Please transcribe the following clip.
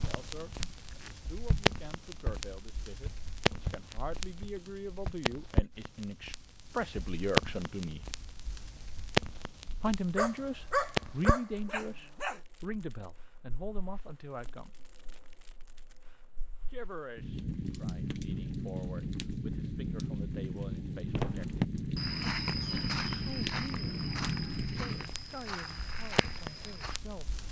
Well, sir, do what you can to curtail this visit, which can hardly be agreeable to you and is inexpressibly irksome to me. Find him dangerous? Really dangerous? Ring the bell and hold him off until I come. Gibberish! He cried, leaning forward, with his fingers on the table and his face projecting. Oh dear, so Italian house I heard itself.